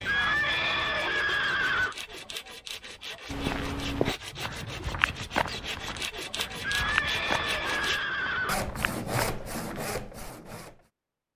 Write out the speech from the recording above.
(no speech)